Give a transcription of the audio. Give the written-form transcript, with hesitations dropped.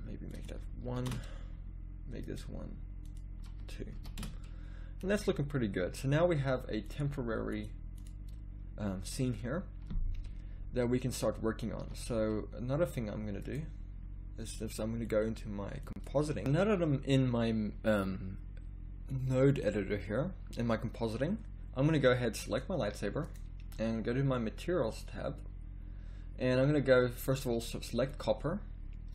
maybe make that 1, make this 1, 2. And that's looking pretty good. So now we have a temporary scene here that we can start working on. So another thing I'm going to do is I'm going to go into my compositing. Now that I'm in my node editor here, in my compositing, I'm going to go ahead, select my lightsaber, and go to my materials tab. And I'm going to go, first of all, select copper,